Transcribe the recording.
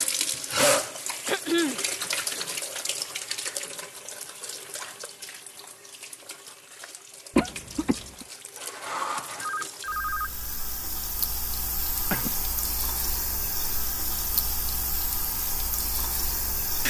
(no speech)